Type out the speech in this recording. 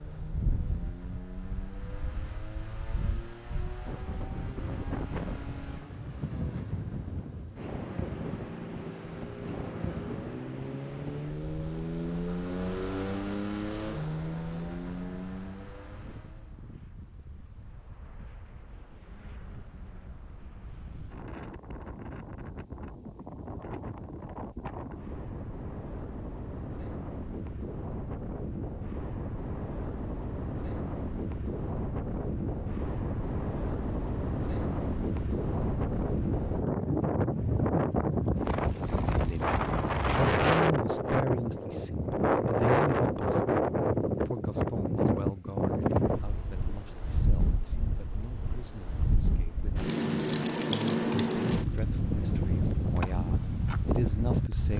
Enough to say